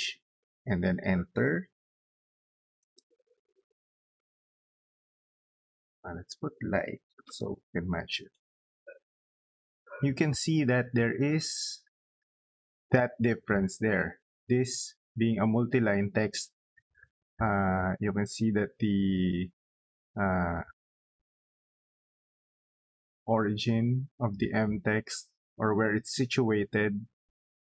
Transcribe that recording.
and then enter. Let's put light so we can match it. You can see that there is that difference there. This being a multi-line text, you can see that the origin of the M text, or where it's situated,